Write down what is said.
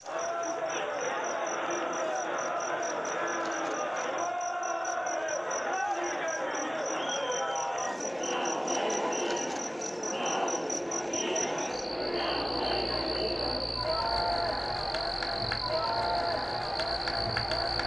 (no speech)